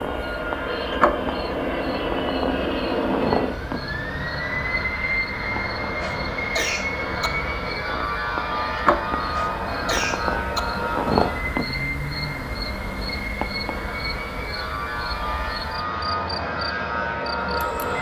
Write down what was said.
(no speech)